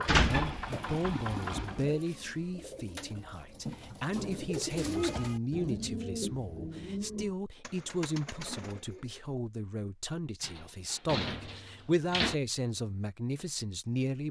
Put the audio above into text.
The Bonbon was barely 3 feet in height, and if his head was diminutively small, still it was impossible to behold the rotundity of his stomach without a sense of magnificence nearly